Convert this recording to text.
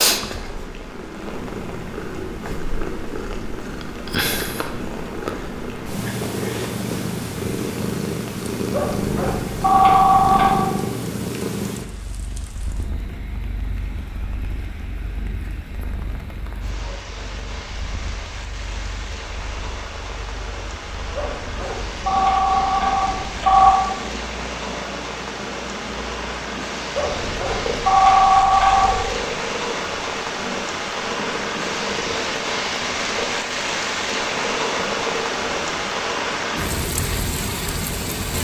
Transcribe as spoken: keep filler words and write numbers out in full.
(no speech)